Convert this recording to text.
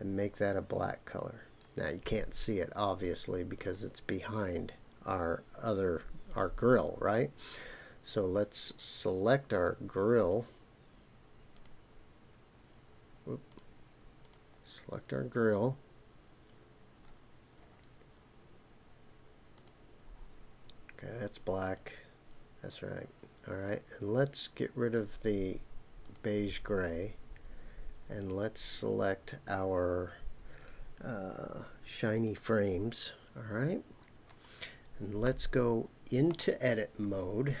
and make that a black color. Now you can't see it obviously because it's behind our grill, right? So let's select our grill. Select our grill. Okay, that's black. That's right. Alright, and let's get rid of the beige gray, and let's select our shiny frames. Alright, and let's go into edit mode,